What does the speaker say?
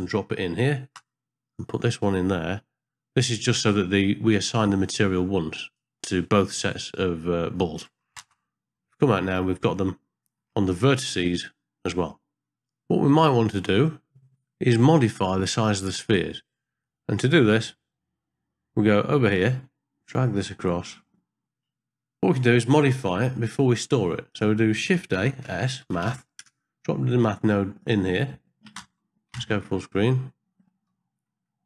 and drop it in here and put this one in there. This is just so that we assign the material once to both sets of balls. Come out now, we've got them on the vertices as well. What we might want to do is modify the size of the spheres. And to do this, we go over here, drag this across. What we can do is modify it before we store it. So we do Shift-A, S, Math, drop the Math node in here. Let's go full screen.